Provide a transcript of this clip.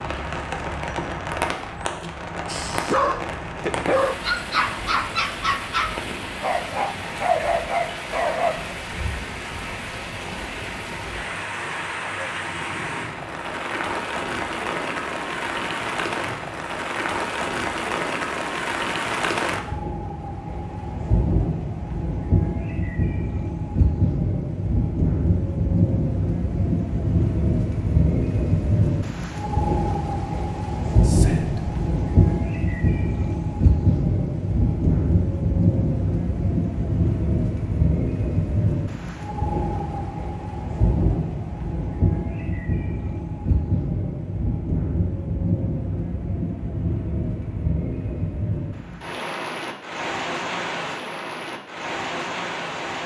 (no speech)